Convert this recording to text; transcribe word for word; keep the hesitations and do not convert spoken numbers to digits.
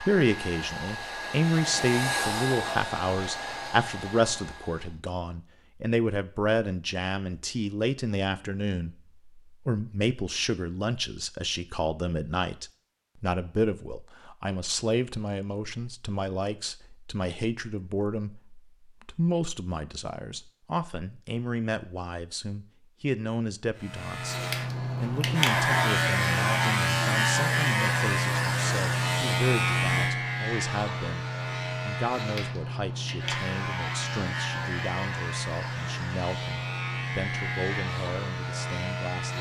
Very occasionally, Amory stayed for little half hours after the rest of the court had gone, and they would have bread and jam and tea late in the afternoon, or maple sugar lunches, as she called them, at night. Not a bit of Will. I'm a slave to my emotions, to my likes, to my hatred of boredom, to most of my desires. Often, Amory met wives whom he had known as debutantes, and looking intently at them and nodding and found something in their faces which said, she was very devout, always had been, and God knows what heights she attained and what strength she drew down to herself when she knelt and bent her golden hair under the stained glass